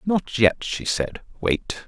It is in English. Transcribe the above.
"Not yet," she said. "Wait."